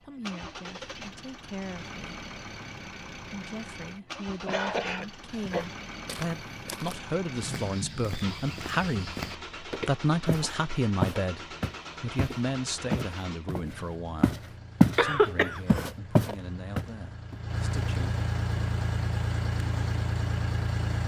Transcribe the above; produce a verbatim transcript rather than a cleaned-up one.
Come here, Jeff, and take care of her. And Geoffrey, who adores Aunt Kayla. I had not heard of this Florence Burton, and Harry. That night I was happy in my bed, but yet men stay at a hand of ruin for a while. Tinkering here and putting in a nail there. Stitching.